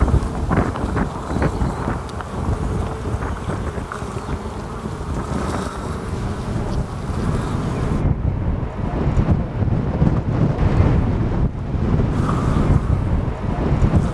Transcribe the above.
(no speech)